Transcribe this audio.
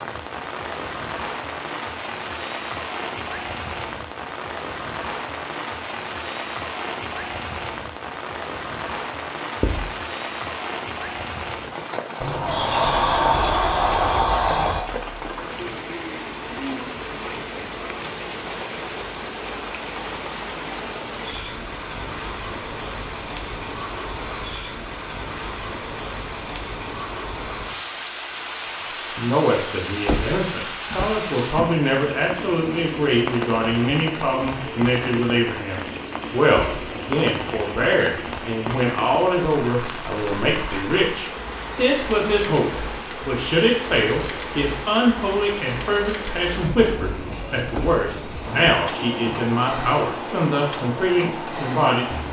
Nowhere said he is innocent. Scholars will probably never absolutely agree regarding many problems connected with Abraham. Well, again, forbear, and when all is over, I will make thee rich. This was his hope. But should it fail, his unholy and fervent passion whispered, at the worst, now she is in my power. Sunda completely embodied